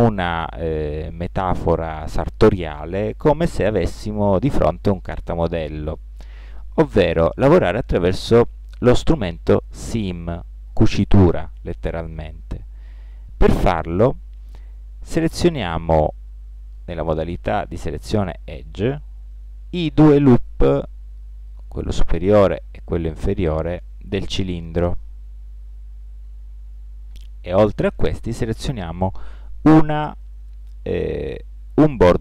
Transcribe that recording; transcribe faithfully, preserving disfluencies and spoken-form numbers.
una eh, metafora sartoriale, come se avessimo di fronte un cartamodello, ovvero lavorare attraverso lo strumento seam, cucitura letteralmente. Per farlo selezioniamo nella modalità di selezione Edge i due loop, quello superiore e quello inferiore, del cilindro, e oltre a questi selezioniamo una, eh, un bordo